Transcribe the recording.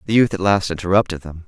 The youth at last interrupted them.